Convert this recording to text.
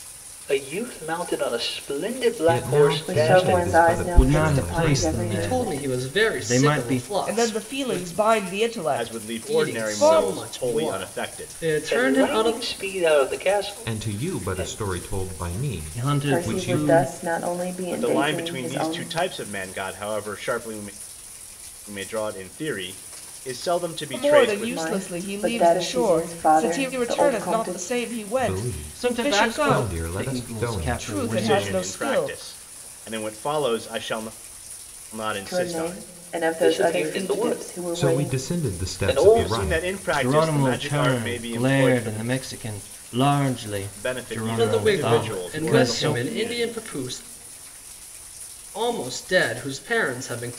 A youth mounted on a splendid black horse dashed He told me he was very sick of the flux. And then the feelings bind the intellect. As would leave ordinary mortals wholly unaffected. It turned him out of speed out of the castle. And to you but a story told by me. Hunted which you thus not only be the line between these two types of man-god, however sharply we may draw it in theory, is seldom to be traced more than uselessly he leaves the shore, since he returneth not the same he went. Some tobacco, dear, let us go in truth and has no skill. And in what follows I shall not insist on it. And of those other fugitives who were so we descended the steps of Uriah. That in practice, Geronimo turned, glared, and the Mexican largely Geronimo the individuals and with him an Indian papoose, almost dead, whose parents have been